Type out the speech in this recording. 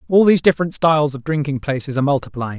All these different styles of drinking places are multiplying.